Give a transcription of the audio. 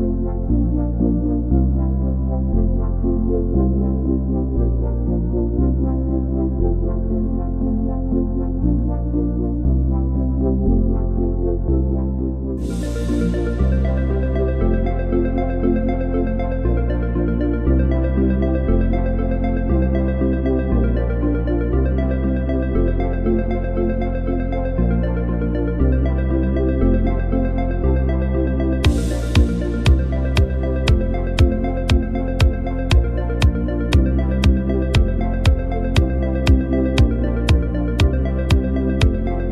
(no speech)